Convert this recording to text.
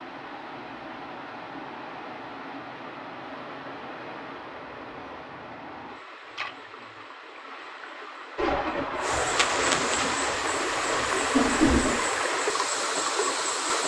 (no speech)